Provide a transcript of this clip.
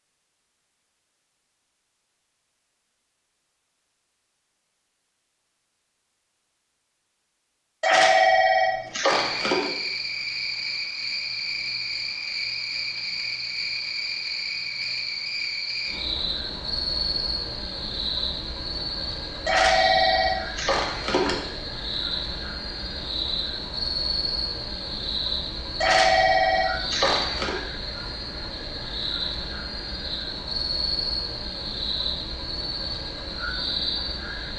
(no speech)